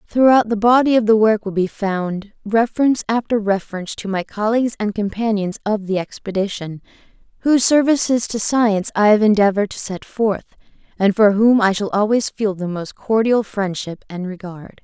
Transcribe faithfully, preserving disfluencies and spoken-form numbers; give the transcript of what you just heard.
Throughout the body of the work will be found reference after reference to my colleagues and companions of the expedition, whose services to science I have endeavored to set forth, and for whom I shall always feel the most cordial friendship and regard.